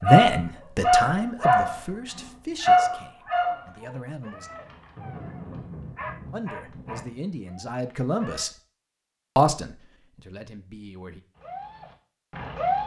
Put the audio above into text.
Then the time of the first fishes came, and the other animals. Wonder as the Indians eyed Columbus. Boston, and to let him be where he